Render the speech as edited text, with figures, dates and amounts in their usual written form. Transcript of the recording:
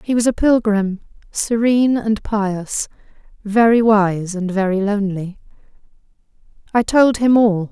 He was a pilgrim, serene and pious, very wise and very lonely. I told him all,